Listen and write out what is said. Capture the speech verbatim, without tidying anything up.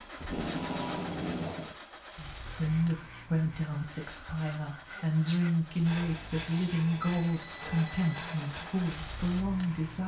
As when, when doubts expire, and drink in lakes of living gold contentment full for long desire.